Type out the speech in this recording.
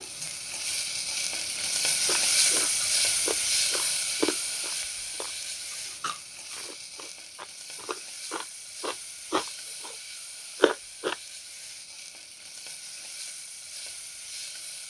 (no speech)